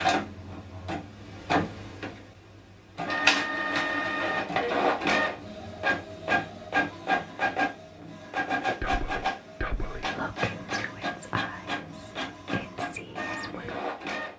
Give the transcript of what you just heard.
Look into its eyes. It sees what